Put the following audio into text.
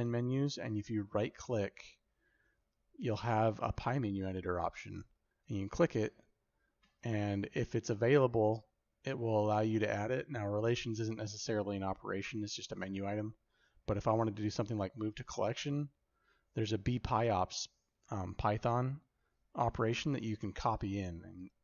menus, and if you right click, you'll have a pie menu editor option, and you can click it, and if it's available, it will allow you to add it. Now relations isn't necessarily an operation, it's just a menu item, but if I wanted to do something like move to collection, there's a bpyops Python operation that you can copy in, and